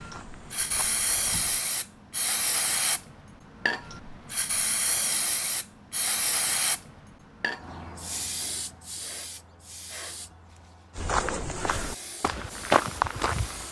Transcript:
(no speech)